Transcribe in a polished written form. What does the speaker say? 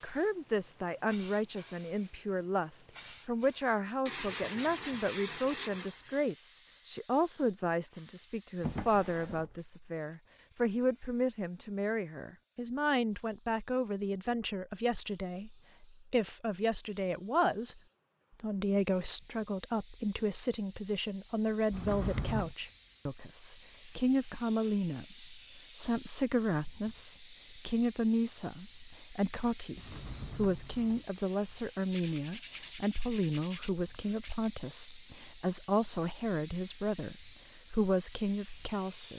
Curb this thy unrighteous and impure lust, from which our house will get nothing but reproach and disgrace. She also advised him to speak to his father about this affair, for he would permit him to marry her. His mind went back over the adventure of yesterday, if of yesterday it was. Don Diego struggled up into a sitting position on the red velvet couch. Antiochus, king of Camalina, Sampsigerathnus, king of Emesa, and Cotys, who was king of the Lesser Armenia, and Polemo, who was king of Pontus, as also Herod his brother, who was king of Chalcis.